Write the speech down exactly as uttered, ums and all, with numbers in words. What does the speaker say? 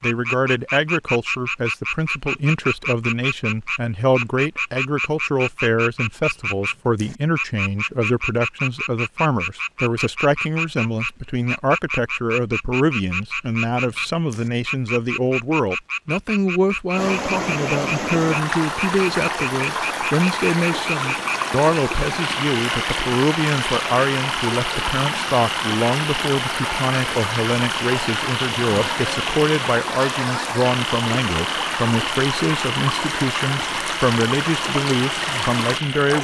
They regarded agriculture as the principal interest of the nation and held great agricultural fairs and festivals for the interchange of their productions of the farmers. There was a striking resemblance between the architecture of the Peruvians and that of some of the nations of the Old World. Nothing worthwhile talking about occurred until two days afterwards, Wednesday, May seventh. Nor Lopez's view that the Peruvians were Aryans who left the parent stock long before the Teutonic or Hellenic races entered Europe is supported by arguments drawn from language, from the traces of institutions, from religious beliefs, from legendary